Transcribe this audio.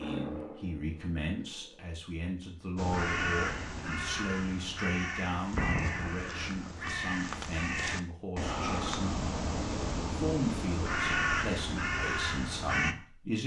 He recommenced as we entered the laurel walk and slowly strayed down in the direction of the sunk fence and the horse chestnut. Cornfields, a pleasant place in summer, is